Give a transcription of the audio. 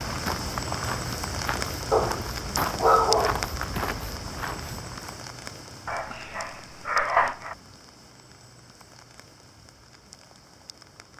(no speech)